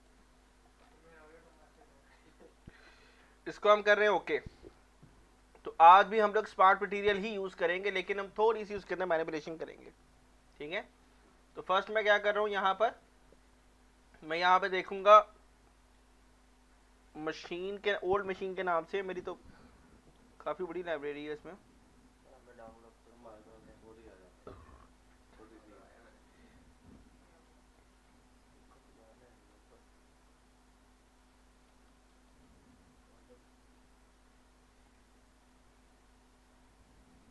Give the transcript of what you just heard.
इसको हम कर रहे हैं ओके। तो आज भी हम लोग स्मार्ट मटेरियल ही यूज करेंगे, लेकिन हम थोड़ी सी उसके अंदर मैनिपुलेशन करेंगे, ठीक है। तो फर्स्ट मैं क्या कर रहा हूं, यहां पर मैं यहां पे देखूंगा मशीन के, ओल्ड मशीन के नाम से, मेरी तो काफी बड़ी लाइब्रेरी है इसमें।